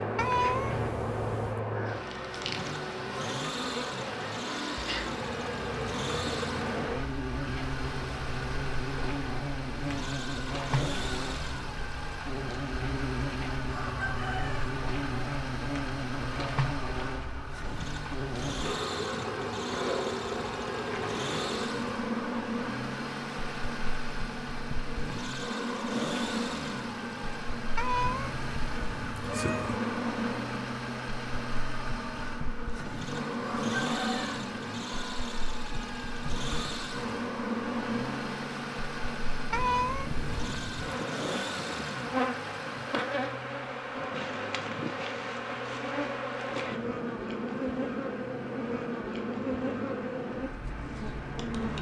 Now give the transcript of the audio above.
(no speech)